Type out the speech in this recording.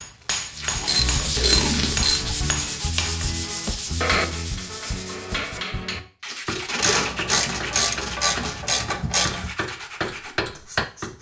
(no speech)